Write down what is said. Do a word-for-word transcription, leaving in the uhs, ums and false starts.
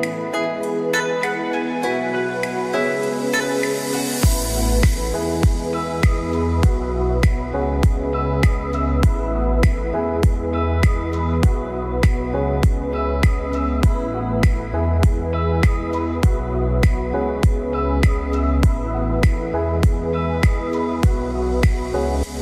(no speech)